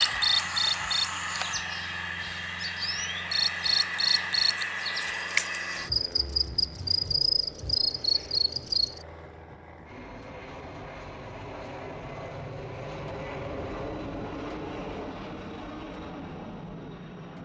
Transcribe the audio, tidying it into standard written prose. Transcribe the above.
(no speech)